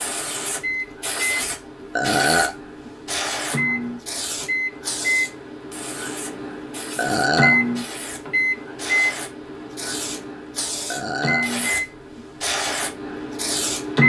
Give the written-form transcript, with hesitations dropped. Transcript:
(no speech)